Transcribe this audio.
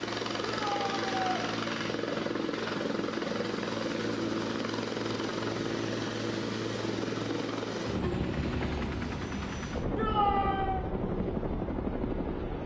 (no speech)